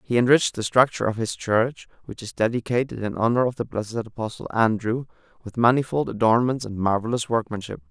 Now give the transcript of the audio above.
He enriched the structure of his church, which is dedicated in honor of the blessed apostle Andrew, with manifold adornments and marvelous workmanship.